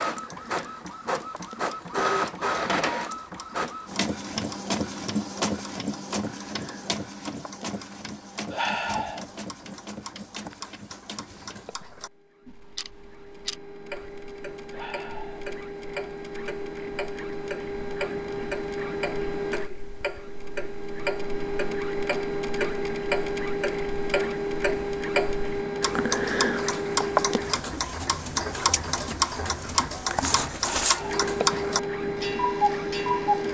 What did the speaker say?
(no speech)